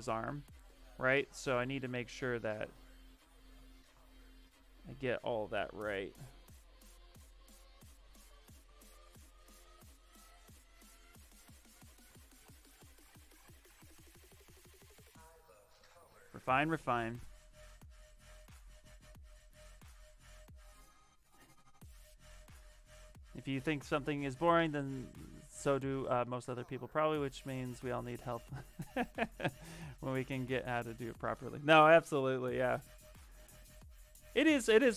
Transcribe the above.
his arm, right? So I need to make sure that I get all of that right. Refine, refine. If you think something is boring, then so do most other people probably, which means we all need help when we can get how to do it properly. No, absolutely, yeah. It is